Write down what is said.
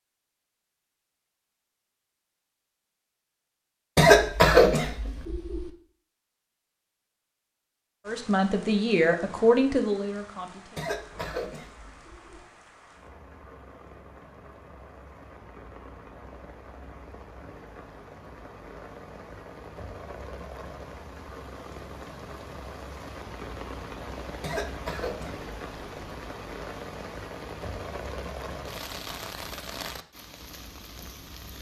First month of the year according to the lunar computation.